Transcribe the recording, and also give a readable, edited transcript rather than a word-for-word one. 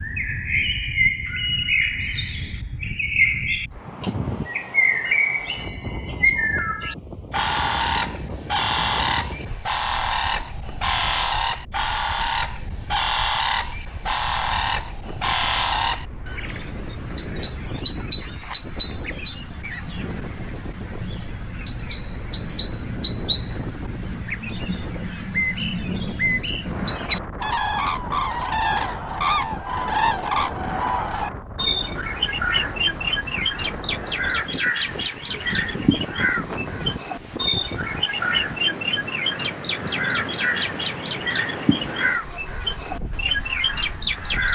(no speech)